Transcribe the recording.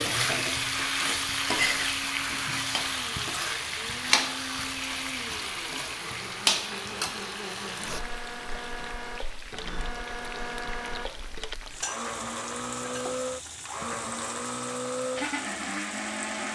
(no speech)